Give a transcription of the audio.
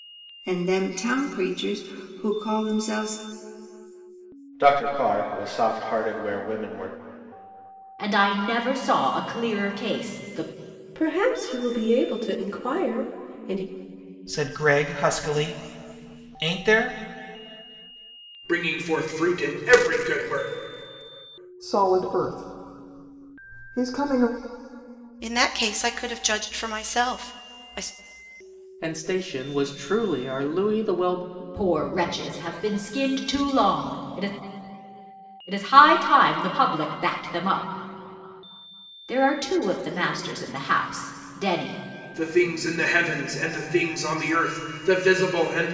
And them town preachers who call themselves... Dr. Clark was soft-hearted where women were. And I never saw a clearer case. Perhaps you will be able to inquire, said Greg huskily. Ain't there? Bringing forth fruit in every good work. Solid earth. He's coming. In that case, I could have judged for myself. And Station was truly our Louis the Well. Poor wretches have been skinned too long. It is high time the public backed them up. There are 2 of the masters in the house, Denny. The things in the heavens and the things on the earth, the visible and